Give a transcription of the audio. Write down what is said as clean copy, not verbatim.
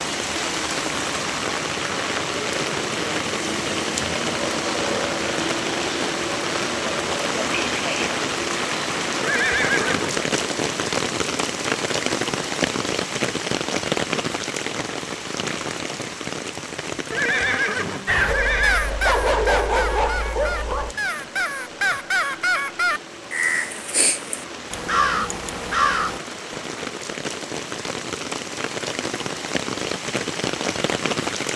(no speech)